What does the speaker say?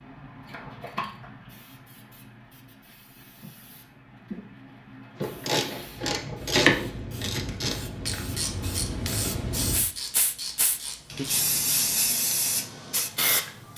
(no speech)